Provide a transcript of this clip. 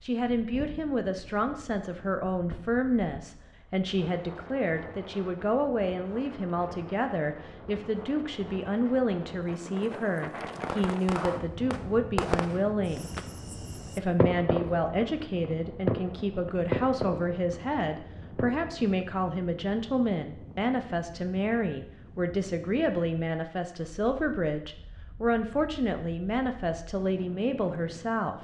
She had imbued him with a strong sense of her own firmness, and she had declared that she would go away and leave him altogether if the Duke should be unwilling to receive her. He knew that the Duke would be unwilling. If a man be well educated and can keep a good house over his head, perhaps you may call him a gentleman, manifest to Mary, or disagreeably manifest to Silverbridge, or unfortunately manifest to Lady Mabel herself.